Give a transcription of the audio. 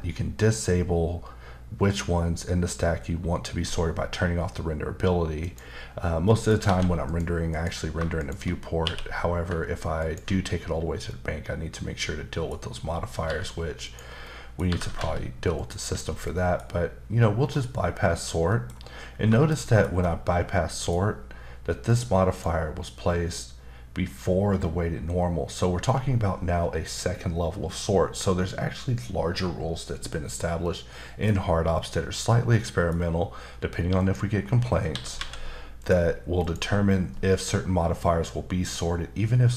You can disable which ones in the stack you want to be sorted by turning off the renderability. Most of the time when I'm rendering, I actually render in a viewport. However, if I do take it all the way to the bank, I need to make sure to deal with those modifiers, which we need to probably deal with the system for that. But we'll just bypass sort, and notice that when I bypass sort, that this modifier was placed before the weighted normal. So we're talking about now a second level of sort. So there's actually larger rules that's been established in HardOps that are slightly experimental, depending on if we get complaints, that will determine if certain modifiers will be sorted, even if